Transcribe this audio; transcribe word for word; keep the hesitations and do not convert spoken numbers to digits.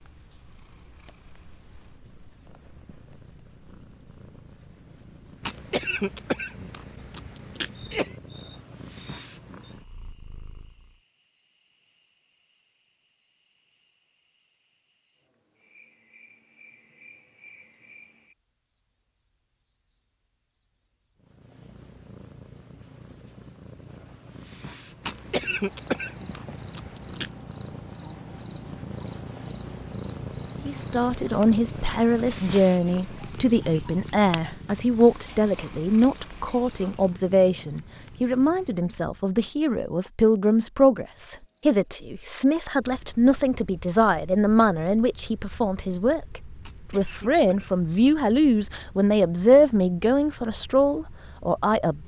He started on his perilous journey to the open air. As he walked delicately, not courting observation, he reminded himself of the hero of Pilgrim's Progress. Hitherto, Smith had left nothing to be desired in the manner in which he performed his work. Refrain from view halloos when they observe me going for a stroll, or I